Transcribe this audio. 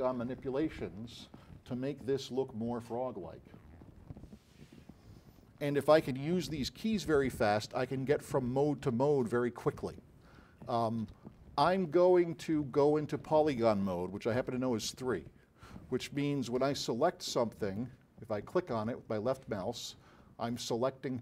manipulations to make this look more frog-like. And if I can use these keys very fast, I can get from mode to mode very quickly. I'm going to go into polygon mode, which I happen to know is 3, which means when I select something, if I click on it with my left mouse, I'm selecting